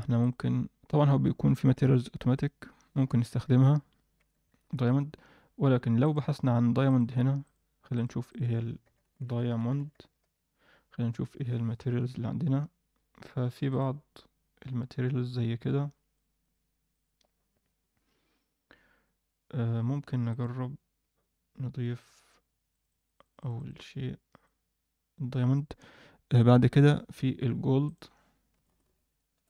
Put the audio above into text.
احنا ممكن طبعا هو بيكون في ماتيريالز اوتوماتيك ممكن نستخدمها دايموند، ولكن لو بحثنا عن دايموند هنا خلينا نشوف ايه هي الدايموند، خلينا نشوف ايه هي الماتيريالز اللي عندنا. ففي بعض الماتيريالز زي كده ممكن نجرب نضيف اول شيء الدايموند. بعد كده في الجولد،